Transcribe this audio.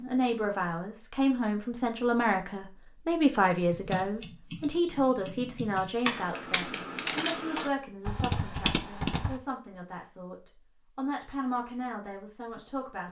a neighbour of ours, came home from Central America, maybe 5 years ago, and he told us he'd seen our Jane's outskirts and that he was working as a subcontractor or something of that sort. On that Panama Canal there was so much talk about